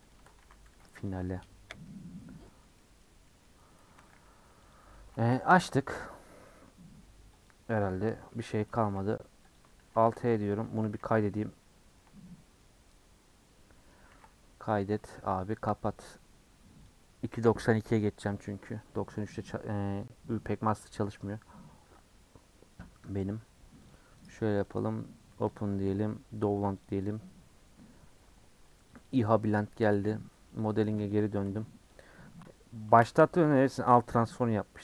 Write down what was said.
Finale. Açtık. Herhalde bir şey kalmadı. 6'ya diyorum. Bunu bir kaydedeyim. Kaydet abi, kapat. 2.92'ye geçeceğim çünkü. 93'te Pekmaster çalışmıyor. Benim. Şöyle yapalım. Open diyelim. Download diyelim. Blend geldi. Modeling'e geri döndüm. Başta hatırlıyorum alt transform yapmıştım.